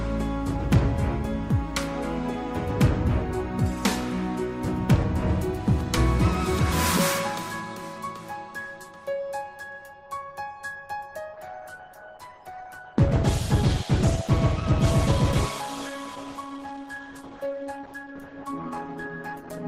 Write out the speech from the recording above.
(no speech)